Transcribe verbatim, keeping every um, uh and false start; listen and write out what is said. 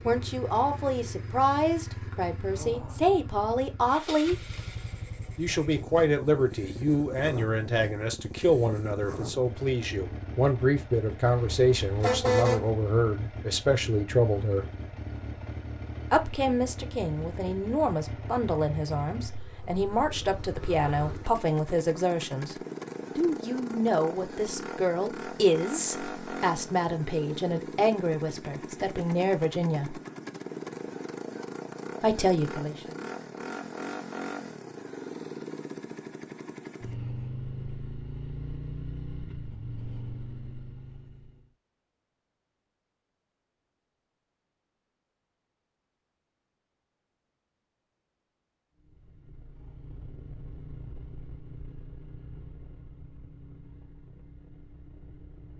"Weren't you awfully surprised?" cried Percy. "Say, Polly, awfully." "You shall be quite at liberty, you and your antagonist, to kill one another if it so please you." One brief bit of conversation which the mother overheard especially troubled her. Up came Mister King with an enormous bundle in his arms, and he marched up to the piano, puffing with his exertions. "Do you know what this girl is?" asked Madam Page in an angry whisper, stepping near Virginia. "I tell you, Felicia."